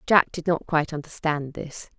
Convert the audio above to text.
Jack did not quite understand this.